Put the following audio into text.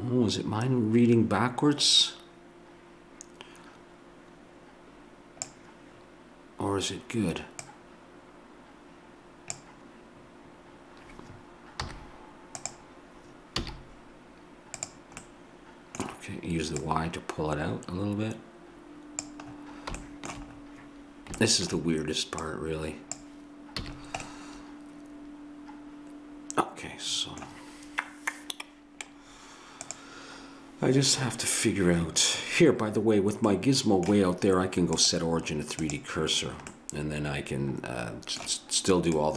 Oh, is it mine reading backwards? Or is it good? Okay, use the Y to pull it out a little bit. This is the weirdest part, really. Okay, so I just have to figure out here. By the way, with my gizmo way out there, I can go set origin to 3D cursor, and then I can still do all